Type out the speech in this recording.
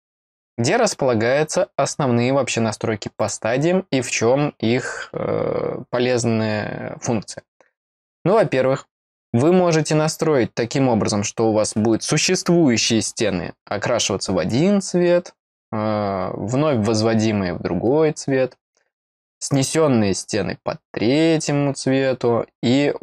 где располагаются основные вообще настройки по стадиям и в чем их полезная функция. Ну, во-первых, вы можете настроить таким образом, что у вас будут существующие стены окрашиваться в один цвет, вновь возводимые в другой цвет, снесенные стены по третьему цвету и